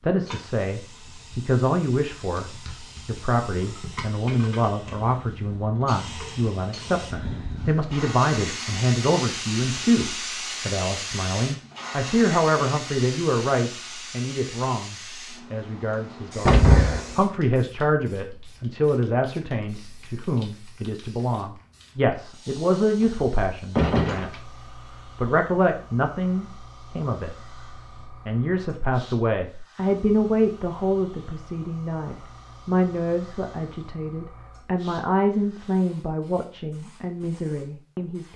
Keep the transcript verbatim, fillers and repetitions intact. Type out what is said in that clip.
That is to say, because all you wish for, your property, and the woman you love are offered you in one lot, you will not accept them. They must be divided and handed over to you in two, said Alice, smiling. I fear, however, Humphrey, that you are right, and Edith wrong, as regards his daughter. Humphrey has charge of it, until it is ascertained to whom it is to belong. Yes, it was a youthful passion, Mister Grant, but recollect, nothing came of it, and years have passed away. I had been awake the whole of the preceding night. My nerves were agitated, and my eyes inflamed by watching and misery. In his